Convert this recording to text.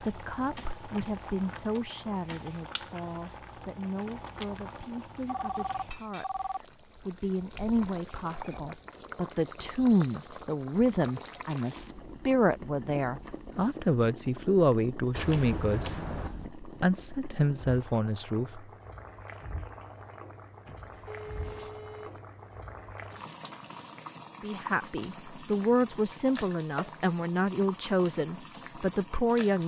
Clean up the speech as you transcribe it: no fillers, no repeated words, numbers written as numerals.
The cup would have been so shattered in its fall that no further piecing of its parts would be in any way possible. But the tune, the rhythm, and the spirit were there. Afterwards, he flew away to a shoemaker's and set himself on his roof. Be happy. The words were simple enough and were not ill-chosen, but the poor young